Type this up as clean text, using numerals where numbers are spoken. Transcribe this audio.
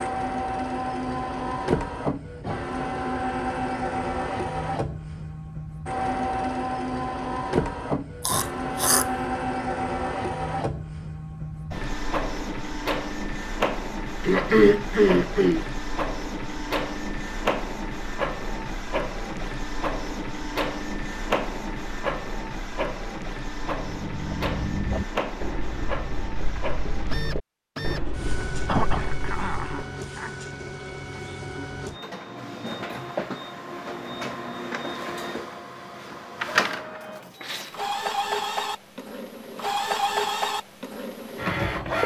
(no speech)